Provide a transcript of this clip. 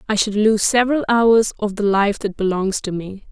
I should lose several hours of the life that belongs to me.